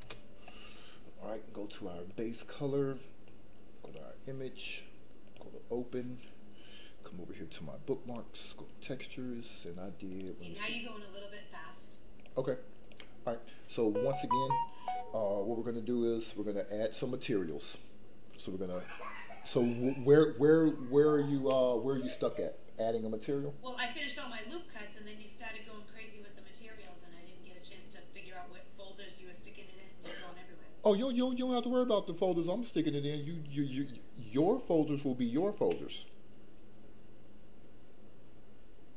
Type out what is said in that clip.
Alright, go to our base color, go to our image, go to open, come over here to my bookmarks, go to textures, and I did. Okay, now you're going a little bit fast. Okay. Alright, so once again, what we're going to do is we're going to add some materials. So we're going to, so where are you stuck at? Adding a material? Well, I finished all my loop cuts and then you started going crazy with the materials and I didn't get a chance to figure out what folders you were sticking it in and going everywhere. Oh, you don't have to worry about the folders I'm sticking it in. Your folders will be your folders.